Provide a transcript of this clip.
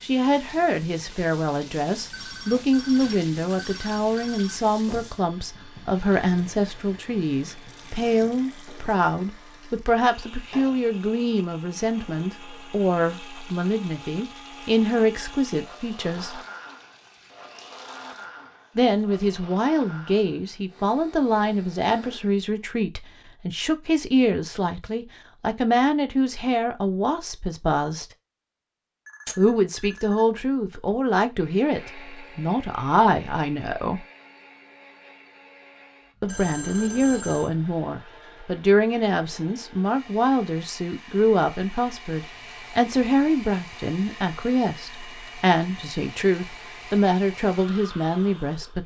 She had heard his farewell address, looking from the window at the towering and sombre clumps of her ancestral trees, pale, proud, with perhaps a peculiar gleam of resentment or malignity in her exquisite features. Then with his wild gaze he followed the line of his adversary's retreat, and shook his ears slightly, like a man at whose hair a wasp has buzzed. 'Who would speak the whole truth, or like to hear it? Not I know.' Of Brandon a year ago and more, but during an absence Mark Wylder's suit grew up and prospered, and Sir Harry Bracton acquiesced; and, to say truth, the matter troubled his manly breast but